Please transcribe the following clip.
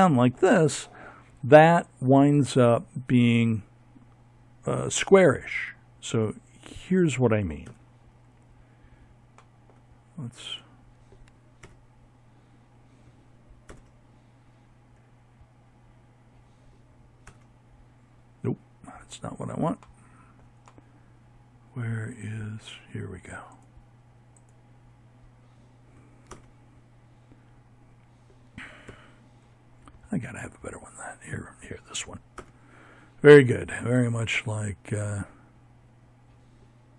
like this, that winds up being squarish. So here's what I mean. Nope, that's not what I want. Here we go. I gotta have a better one than that. Here, this one. Very good. Very much like